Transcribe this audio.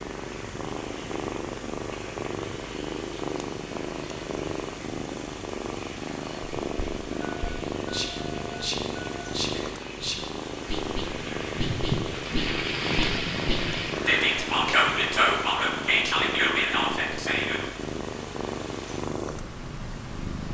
(no speech)